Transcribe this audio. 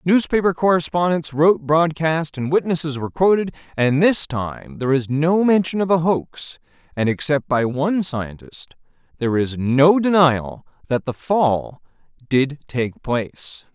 Newspaper correspondents wrote, broadcast, and witnesses were quoted, and this time there is no mention of a hoax, and except by one scientist, there is no denial that the fall did take place.